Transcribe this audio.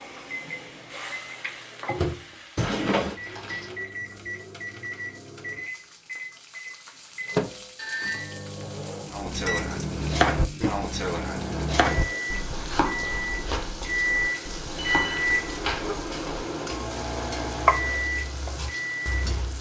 (no speech)